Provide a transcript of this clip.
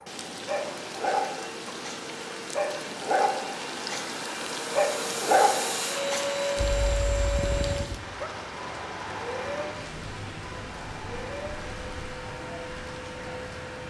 (no speech)